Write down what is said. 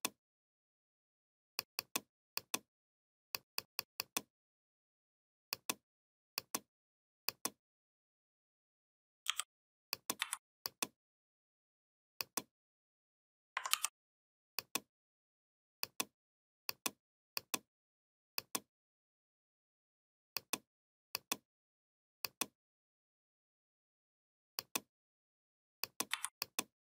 (no speech)